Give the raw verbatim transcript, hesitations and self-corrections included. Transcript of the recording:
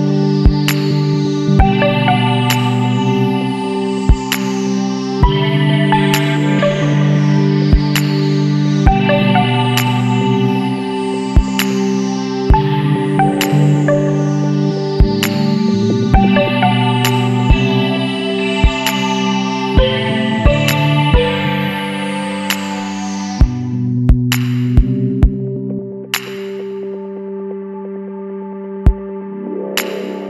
(no speech)